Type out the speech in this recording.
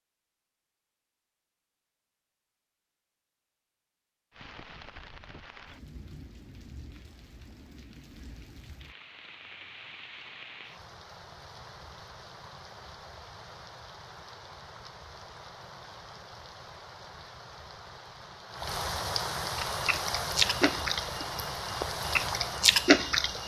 (no speech)